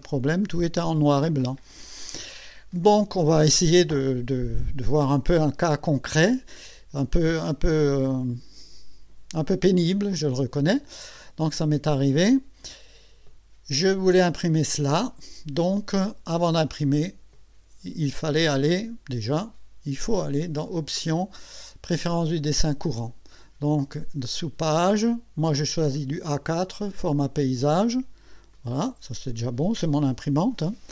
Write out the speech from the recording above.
problème, tout était en noir et blanc. Donc on va essayer de voir un peu un cas concret, un peu pénible, je le reconnais. Donc ça m'est arrivé. Je voulais imprimer cela, donc avant d'imprimer, il faut aller dans Options, Préférences du dessin courant. Donc sous Page, moi je choisis du A4, format paysage. Voilà, ça c'est déjà bon, c'est mon imprimante.